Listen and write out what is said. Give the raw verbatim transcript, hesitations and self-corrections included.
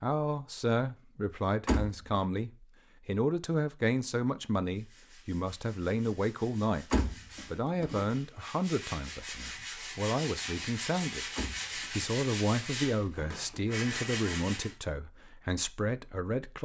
"Ah, sir," replied Hans calmly, "in order to have gained so much money, you must have lain awake all night, but I have earned a hundred times that money while I was sleeping soundly." He saw the wife of the ogre steal into the room on tiptoe, and spread a red cloth